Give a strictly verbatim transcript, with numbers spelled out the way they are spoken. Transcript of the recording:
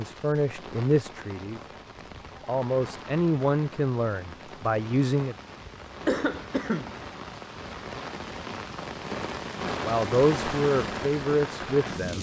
is furnished in this treaty, almost anyone can learn by using it, while those who are favorites with them